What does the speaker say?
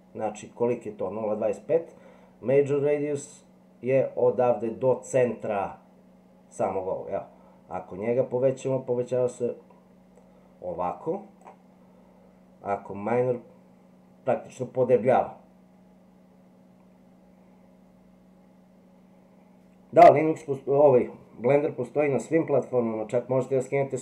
Znači, koliko je to? 0,25. Major radius je odavde do centra samog ovog. Evo, ako njega povećamo, povećava se ovako. Ako minor, praktično podebljava. Da, Blender postoji na svim platformama, čak možete da skinete